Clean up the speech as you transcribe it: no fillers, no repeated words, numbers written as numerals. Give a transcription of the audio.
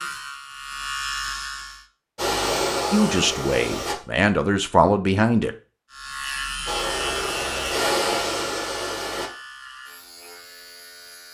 You just wave, and others followed behind it.